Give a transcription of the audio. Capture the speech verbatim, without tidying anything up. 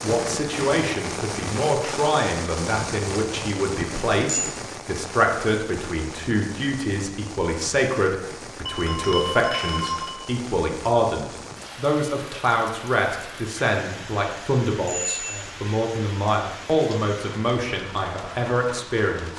What situation could be more trying than that in which he would be placed, distracted between two duties equally sacred, between two affections equally ardent? Those of Cloud's Rest descend like thunderbolts for more than a mile, all the modes of motion I have ever experienced.